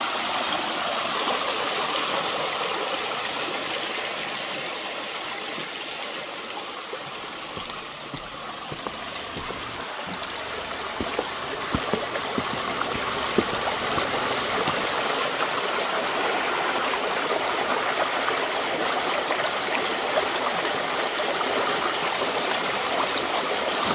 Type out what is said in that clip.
(no speech)